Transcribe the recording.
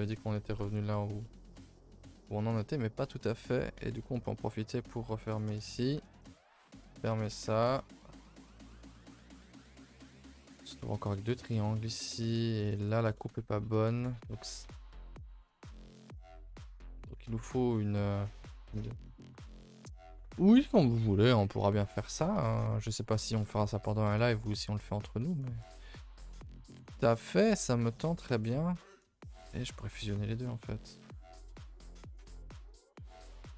J'avais dit qu'on était revenu là où on en était, mais pas tout à fait. Et du coup, on peut en profiter pour refermer ici. Fermer ça. On se trouve encore avec 2 triangles ici. Et là, la coupe est pas bonne. Donc il nous faut une... Oui, comme vous voulez, on pourra bien faire ça. Je sais pas si on fera ça pendant un live ou si on le fait entre nous. Mais... Tout à fait, ça me tend très bien. Et je pourrais fusionner les deux en fait.